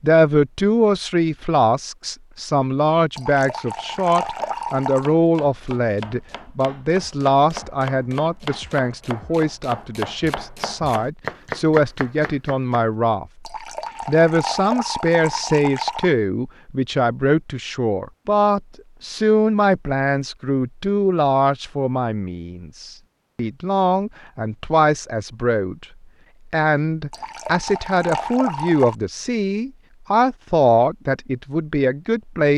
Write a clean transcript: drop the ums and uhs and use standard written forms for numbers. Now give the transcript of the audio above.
There were 2 or 3 flasks, some large bags of shot, and a roll of lead, but this last I had not the strength to hoist up to the ship's side so as to get it on my raft. There were some spare sails too, which I brought to shore, but soon my plans grew too large for my means. 8 feet long and twice as broad, and as it had a full view of the sea, I thought that it would be a good place